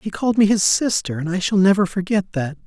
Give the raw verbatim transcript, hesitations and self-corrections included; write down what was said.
He called me his sister, and I shall never forget that.